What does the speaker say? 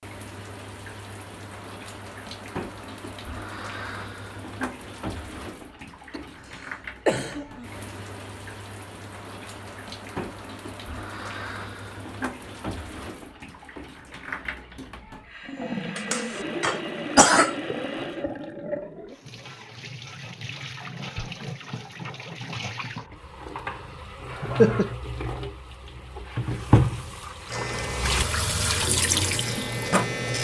(no speech)